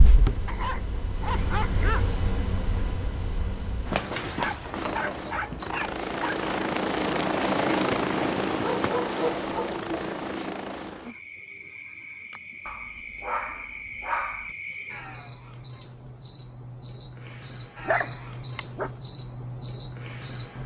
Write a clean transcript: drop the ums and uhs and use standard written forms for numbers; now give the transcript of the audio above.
(no speech)